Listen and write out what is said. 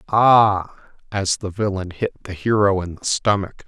Ah, as the villain hit the hero in the stomach.